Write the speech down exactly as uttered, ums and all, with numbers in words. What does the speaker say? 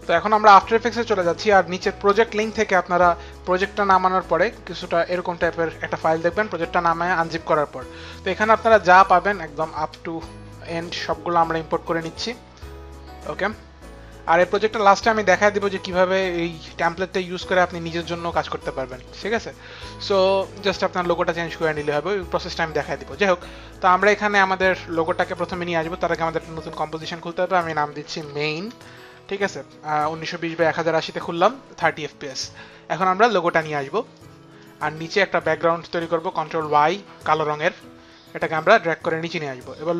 তো এখন আমরা আফটার এফেক্টসে চলে যাচ্ছি আর নিচের প্রজেক্ট লিঙ্ক থেকে আপনারা প্রজেক্টটা নামানোর পরে কিছুটা এরকম টাইপের একটা ফাইল দেখবেন প্রজেক্টটা নামায় আনজিপ করার পর। তো এখানে আপনারা যা পাবেন একদম আপ টু এন্ড সবগুলো আমরা ইম্পোর্ট করে নিচ্ছি। ওকে, আর এই প্রজেক্টটা লাস্টে আমি দেখাই দিব যে কিভাবে এই টেমপ্লেটটা ইউজ করে আপনি নিজের জন্য কাজ করতে পারবেন, ঠিক আছে? সো জাস্ট আপনার লোগোটা চেঞ্জ করে নিলে হবে, ওই প্রসেসটা আমি দেখাই দিব। যাই হোক, তো আমরা এখানে আমাদের লোগোটাকে প্রথমে নিয়ে আসবো, তার আগে আমাদের একটা নতুন কম্পোজিশন খুলতে হবে। আমি নাম দিচ্ছি মেইন, ঠিক আছে? উনিশশো বিশ বাই এক হাজার আশিতে খুললাম, থার্টি এফ পি এস। এখন আমরা লোগোটা নিয়ে আসবো আর নিচে একটা ব্যাকগ্রাউন্ড তৈরি করবো কন্ট্রোল ওয়াই কালো রঙের, এটাকে আমরা ড্র্যাগ করে নিচে নিয়ে আসবো। এবার